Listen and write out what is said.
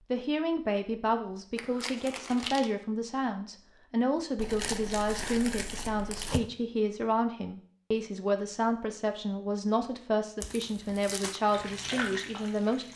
The hearing baby babbles because he gets some pleasure from the sounds, and also because he desires to imitate the sounds of speech he hears around him. Cases where the sound perception was not at first sufficient to enable the child to distinguish even the most